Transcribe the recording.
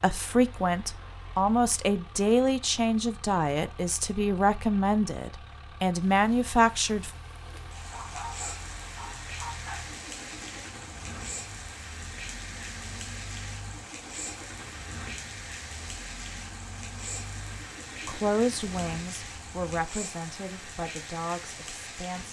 A frequent, almost a daily change of diet is to be recommended, and manufactured closed wings were represented by the dog's expansive